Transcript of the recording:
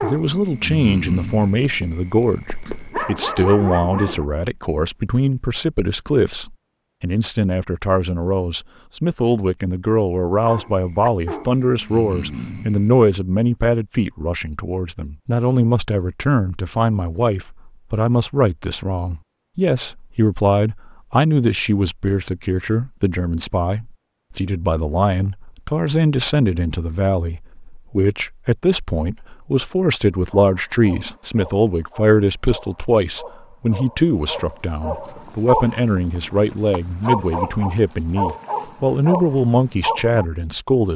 There was little change in the formation of the gorge. It still wound its erratic course between precipitous cliffs. An instant after Tarzan arose, Smith Oldwick and the girl were aroused by a volley of thunderous roars and the noise of many padded feet rushing towards them. Not only must I return to find my wife, but I must right this wrong. Yes, he replied. I knew that she was Bertha Kircher, the German spy. Seated by the lion, Tarzan descended into the valley, which, at this point, was forested with large trees. Smith Oldwick fired his pistol twice, when he too was struck down, the weapon entering his right leg midway between hip and knee. While innumerable monkeys chattered and scolded